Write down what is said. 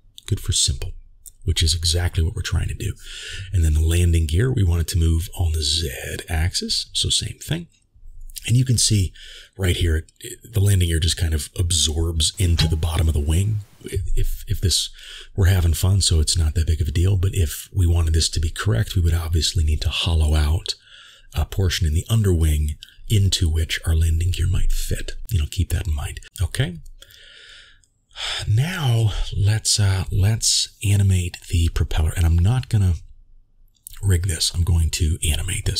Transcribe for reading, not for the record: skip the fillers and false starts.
Good for simple, which is exactly what we're trying to do. And then the landing gear, we want it to move on the Z axis. So same thing. And you can see right here, the landing gear just kind of absorbs into the bottom of the wing. If this were having fun, so it's not that big of a deal. But if we wanted this to be correct, we would obviously need to hollow out a portion in the underwing into which our landing gear might fit. Keep that in mind. Okay. Now let's animate the propeller, and I'm not gonna rig this. I'm going to animate this.